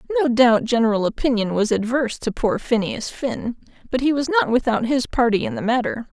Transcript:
No doubt general opinion was adverse to poor Phineas Finn, but he was not without his party in the matter.